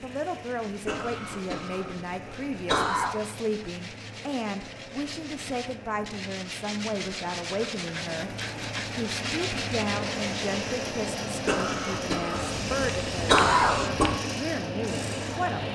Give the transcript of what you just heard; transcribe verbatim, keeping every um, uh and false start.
The little girl whose acquaintance he had made the night previous was still sleeping, and, wishing to say goodbye to her in some way without awakening her, he stooped down and gently kissed the skin of the man, spurred at her. Dear me, what a